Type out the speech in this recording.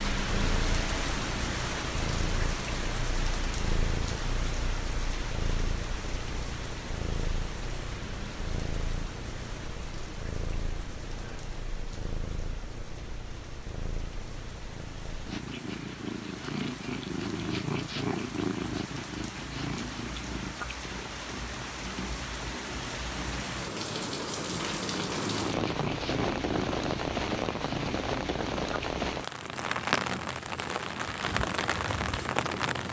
(no speech)